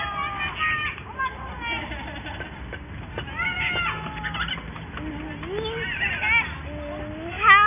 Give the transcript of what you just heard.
(no speech)